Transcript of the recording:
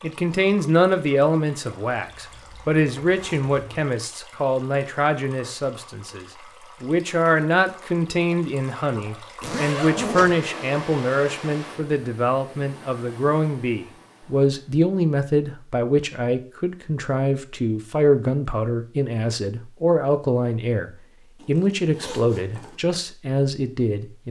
It contains none of the elements of wax, but is rich in what chemists call nitrogenous substances, which are not contained in honey, and which furnish ample nourishment for the development of the growing bee. Was the only method by which I could contrive to fire gunpowder in acid or alkaline air, in which it exploded just as it did in